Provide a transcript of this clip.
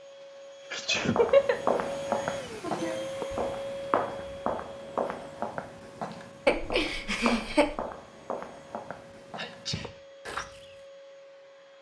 (no speech)